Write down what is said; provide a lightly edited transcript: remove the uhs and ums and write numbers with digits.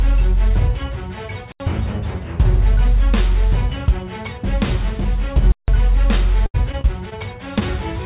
(no speech)